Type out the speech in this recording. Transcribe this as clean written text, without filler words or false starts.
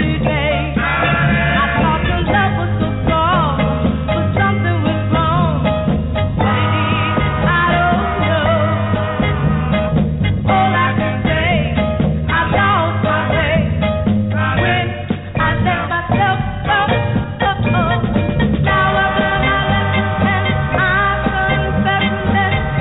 (no speech)